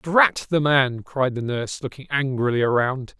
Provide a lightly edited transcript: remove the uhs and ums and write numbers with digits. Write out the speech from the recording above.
"Drat the man!" cried the nurse, looking angrily around.